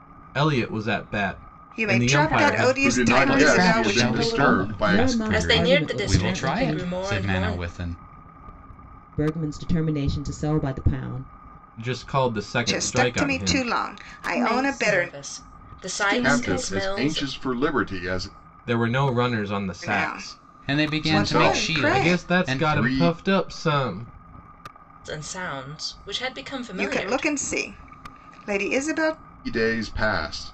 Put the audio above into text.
Elliot was at bat. You may drop that odious title disturbed by as they neared the district. We will try it, said Manawithan. Bergman's determination to sell by the pound. Just called the second strike on him. Just stuck to me too long. I own a better. The sights and smells. Anxious for liberty as there were no runners on the sacks. And they began to make shields. I guess that's got him puffed up some. And sounds which had become familiar. You can look and see. Lady Isabel. 3 days passed.